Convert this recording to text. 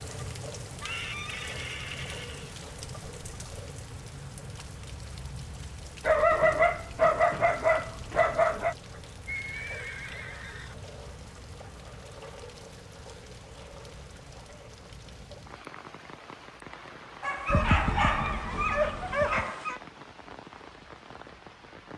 (no speech)